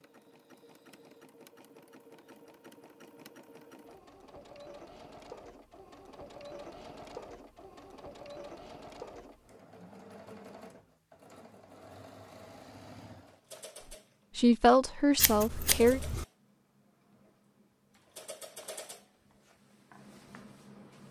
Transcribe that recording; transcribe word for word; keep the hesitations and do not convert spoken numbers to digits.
She felt herself carried.